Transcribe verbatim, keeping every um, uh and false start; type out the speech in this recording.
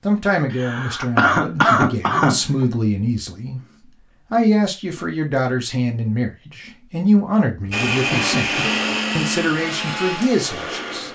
"Some time ago, Mister Underwood," he began, smoothly and easily, "I asked you for your daughter's hand in marriage, and you honored me with your consent in consideration for his wishes.